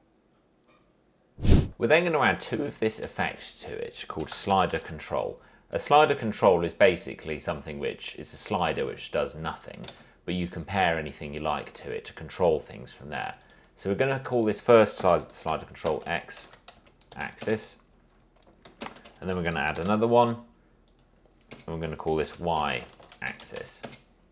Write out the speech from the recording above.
We're then going to add two of this effect to it called slider control. A slider control is basically something which is a slider which does nothing, but you can pair anything you like to it to control things from there. So we're going to call this first slider control X axis, and then we're going to add another one, and we're going to call this Y axis.